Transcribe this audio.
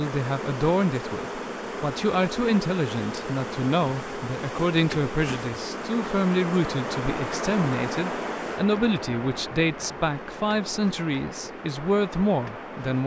they have adorned it with. But you are too intelligent not to know that according to a prejudice too firmly rooted to be exterminated, a nobility which dates back 5 centuries is worth more than